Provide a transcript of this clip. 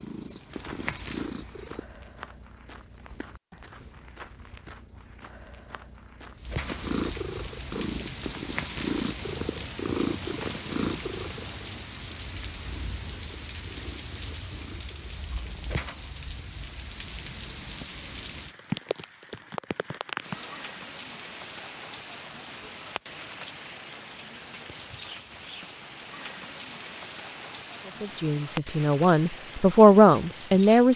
Of June 1501 before Rome, and there